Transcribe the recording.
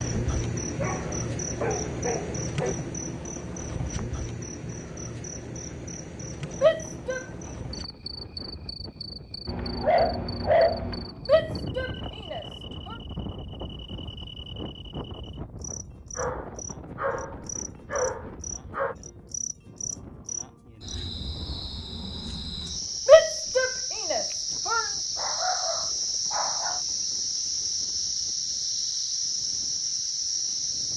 (no speech)